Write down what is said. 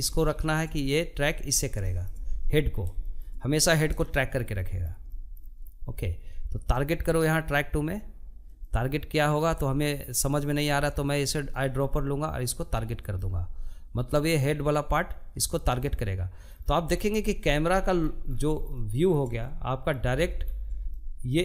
इसको रखना है कि ये ट्रैक इससे करेगा, हेड को हमेशा हेड को ट्रैक करके रखेगा। ओके, तो टारगेट करो यहाँ ट्रैक 2 में। टारगेट क्या होगा तो हमें समझ में नहीं आ रहा, तो मैं इसे आई ड्रॉपर लूँगा और इसको टारगेट कर दूँगा, मतलब ये हेड वाला पार्ट इसको टारगेट करेगा। तो आप देखेंगे कि कैमरा का जो व्यू हो गया आपका डायरेक्ट ये